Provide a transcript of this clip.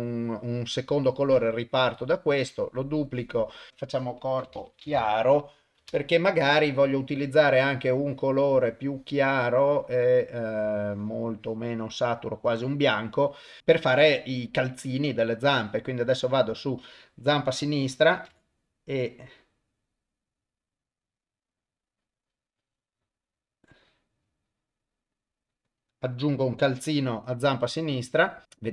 un secondo colore, riparto da questo, lo duplico, facciamo corpo chiaro, perché magari voglio utilizzare anche un colore più chiaro e molto meno saturo, quasi un bianco, per fare i calzini delle zampe. Quindi adesso vado su zampa sinistra e aggiungo un calzino a zampa sinistra.